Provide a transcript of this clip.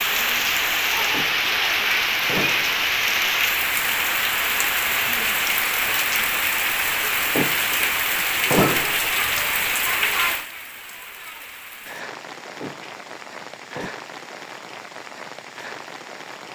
(no speech)